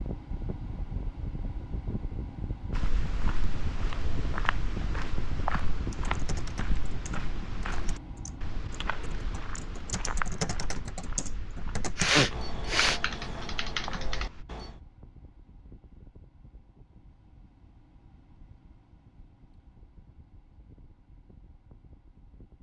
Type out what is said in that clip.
(no speech)